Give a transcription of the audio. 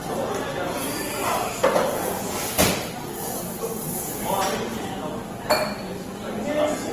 (no speech)